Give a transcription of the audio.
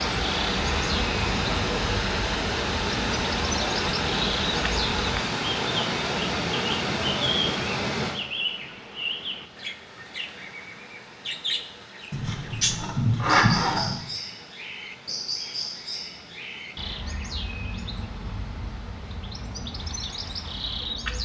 (no speech)